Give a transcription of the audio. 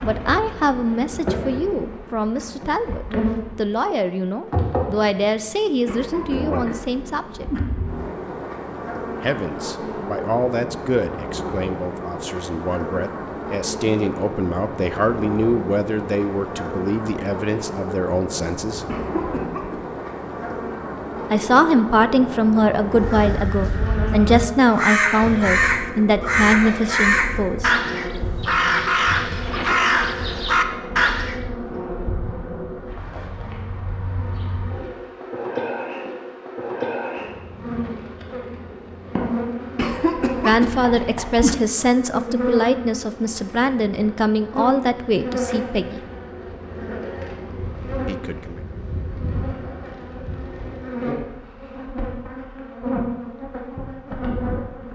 But I have a message for you from Mr. Talbot, the lawyer, though I dare say he has written to you on the same subject. Heavens! By all that's good, exclaimed both officers in one breath, as standing open-mouthed, they hardly knew whether they were to believe the evidence of their own senses. I saw him parting from her a good while ago, and just now I found her in that magnificent pose. Grandfather expressed his sense of the politeness of Mr. Brandon in coming all that way to see Peggy. He could command.